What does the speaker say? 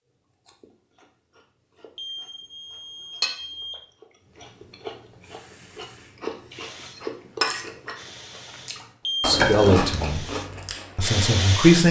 Skeleton. A sense of increasing